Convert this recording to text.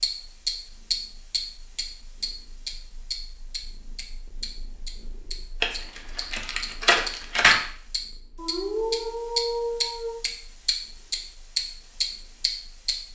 (no speech)